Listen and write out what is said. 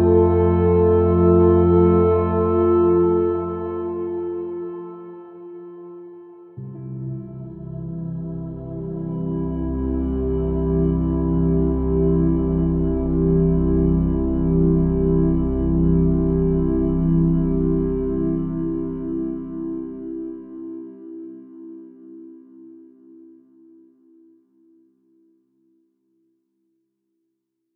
(no speech)